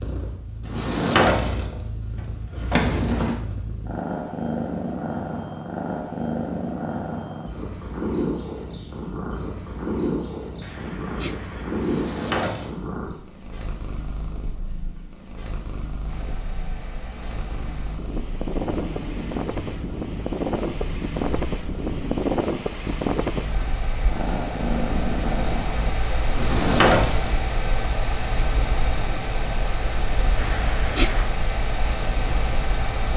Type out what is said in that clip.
(no speech)